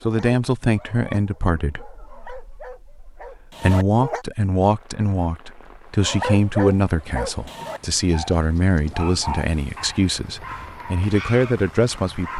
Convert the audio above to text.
So the damsel thanked her and departed, and walked and walked and walked, till she came to another castle, to see his daughter married, to listen to any excuses. And he declared that a dress must be